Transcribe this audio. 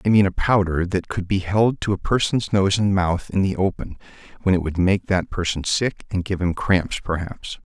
I mean a powder that could be held to a person's nose and mouth in the open, when it would make that person sick and give him cramps, perhaps.